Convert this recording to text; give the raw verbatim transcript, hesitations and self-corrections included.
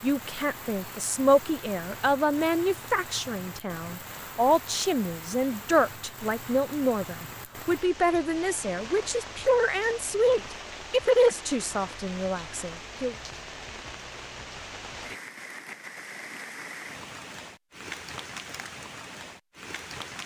You can't think the smoky air of a manufacturing town, all chimneys and dirt like Milton Northern, would be better than this air, which is pure and sweet, if it is too soft and relaxing. You